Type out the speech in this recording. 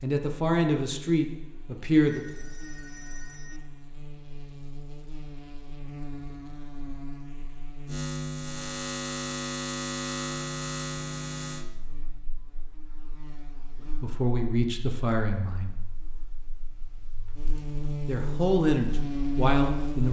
And at the far end of a street appeared before we reached the firing line. Their whole energy, while in the